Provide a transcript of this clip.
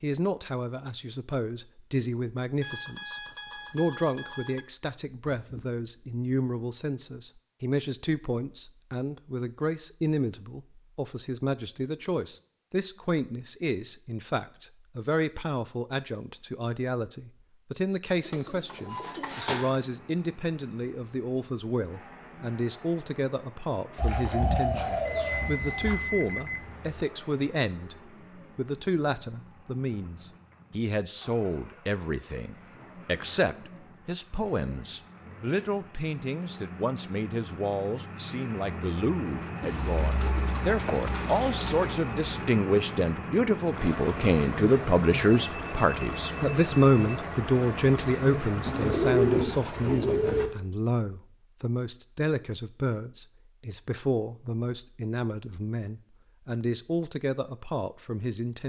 He is not, however, as you suppose, dizzy with magnificence, nor drunk with the ecstatic breath of those innumerable censers. He measures 2 points, and, with a grace inimitable, offers his Majesty the choice. This quaintness is, in fact, a very powerful adjunct to ideality, but in the case in question, it arises independently of the author's will, and is altogether apart from his intention. With the 2 former, ethics were the end, with the 2 latter, the means. He had sold everything, except his poems. Little paintings that once made his walls seem like the Louvre had gone. Therefore, all sorts of distinguished and beautiful people came to the publisher's parties. At this moment, the door gently opens to the sound of soft music, and lo, the most delicate of birds is before the most enamoured of men, and is altogether apart from his intention.